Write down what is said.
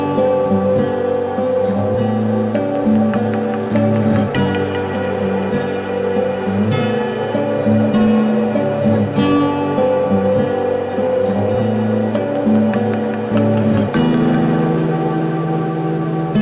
(no speech)